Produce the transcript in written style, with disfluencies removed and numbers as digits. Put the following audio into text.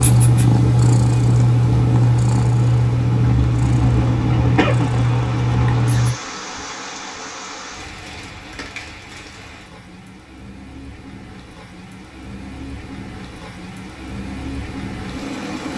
(no speech)